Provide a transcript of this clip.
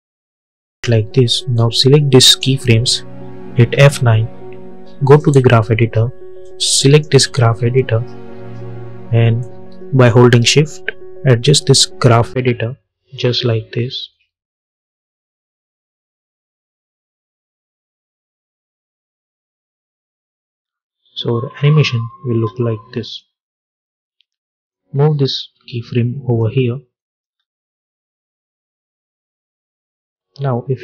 like this. Now select these keyframes, hit F9, go to the graph editor, select this graph editor, and by holding shift adjust this graph editor just like this. So our animation will look like this. Move this keyframe over here. Now if